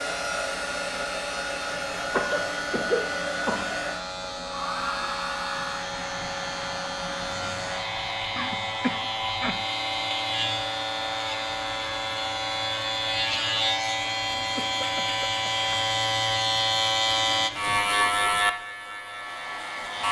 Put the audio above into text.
(no speech)